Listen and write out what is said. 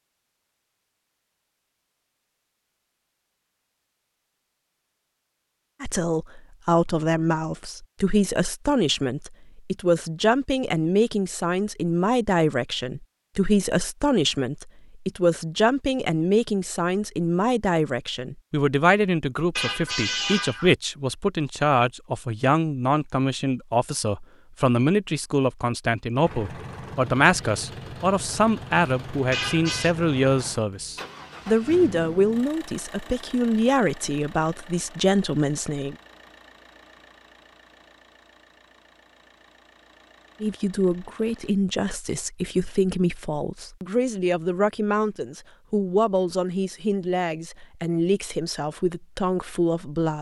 Cattle out of their mouths. To his astonishment, it was jumping and making signs in my direction. To his astonishment, it was jumping and making signs in my direction. We were divided into groups of 50, each of which was put in charge of a young non-commissioned officer from the military school of Constantinople or Damascus, or of some Arab who had seen several years' service. The reader will notice a peculiarity about this gentleman's name. If you do a great injustice if you think me false. Grizzly of the Rocky Mountains, who wobbles on his hind legs and licks himself with a tongue full of blood.